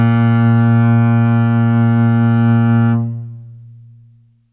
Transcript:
(no speech)